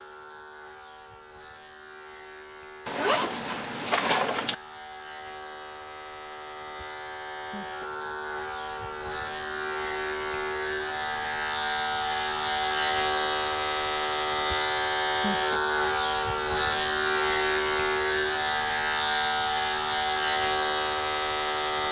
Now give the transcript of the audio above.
(no speech)